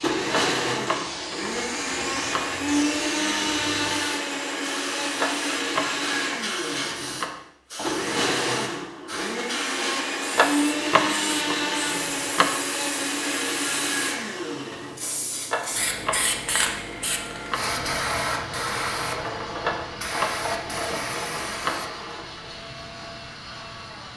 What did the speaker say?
(no speech)